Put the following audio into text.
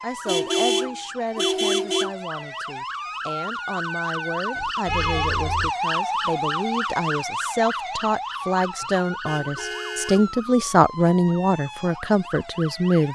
I sold every shred of canvas I wanted to, and on my word, I believe it was because they believed I was a self-taught flagstone artist, instinctively sought running water for a comfort to his mood